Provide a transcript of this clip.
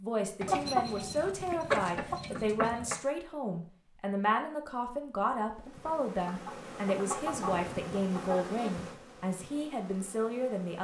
voice, the two men were so terrified that they ran straight home, and the man in the coffin got up and followed them, and it was his wife that gained the gold ring, as he had been sillier than the